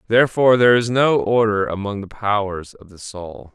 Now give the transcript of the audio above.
Therefore, there is no order among the powers of the soul.